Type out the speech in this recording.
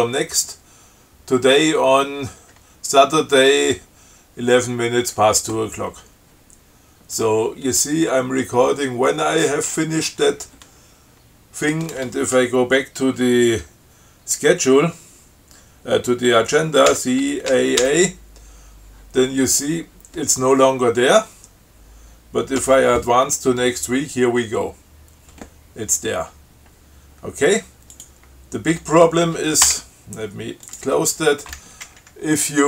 Next, today on Saturday, 11 minutes past 2 o'clock. So you see, I'm recording when I have finished that thing, and if I go back to the schedule, to the agenda, CAA, then you see it's no longer there. But if I advance to next week, here we go. It's there. Okay? The big problem is, let me close that, if you